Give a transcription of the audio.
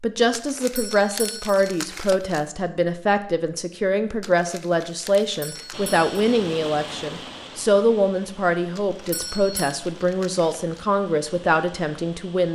But just as the Progressive Party's protest had been effective in securing progressive legislation without winning the election, so the Woman's Party hoped its protest would bring results in Congress without attempting to win